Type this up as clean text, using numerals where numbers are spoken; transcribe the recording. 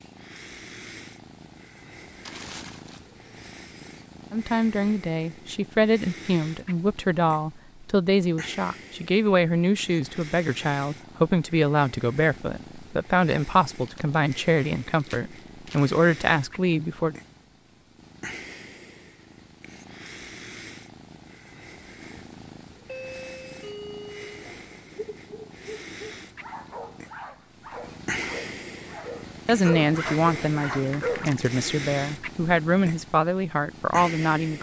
Sometime during the day she fretted and fumed and whipped her doll, till Daisy was shocked. She gave away her new shoes to a beggar child, hoping to be allowed to go barefoot, but found it impossible to combine charity and comfort, and was ordered to ask leave before "Cousin Nan's if you want them, my dear," answered Mr. Bear, who had room in his fatherly heart for all the naughty